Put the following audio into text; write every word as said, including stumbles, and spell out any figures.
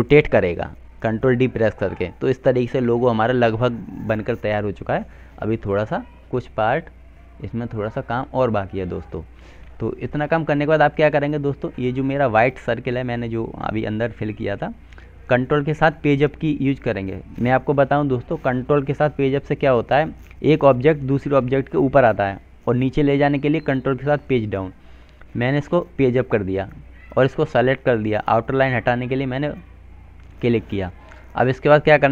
Rotate करेगा control D press करके। तो इस तरीके से लोगो हमारा लगभग बनकर तैयार हो चुका है। अभी थोड़ा सा कुछ पार्ट इसमें थोड़ा सा काम और बाकी है दोस्तों। तो इतना काम करने के बाद आप क्या करेंगे दोस्तों, ये जो मेरा वाइट सर्किल है मैंने जो अभी अंदर फिल किया था, कंट्रोल के साथ पेज अप की यूज करेंगे। मैं आपको बताऊं दोस्तों, कंट्रोल के साथ पेज अप से क्या होता है, एक ऑब्जेक्ट दूसरे ऑब्जेक्ट के ऊपर आता है और नीचे ले जाने के लिए कंट्रोल के साथ पेज डाउन। मैंने इसको पेज अप कर दिया और इसको सेलेक्ट कर दिया। आउटर लाइन हटाने के लिए मैंने क्लिक किया। अब इसके बाद क्या करना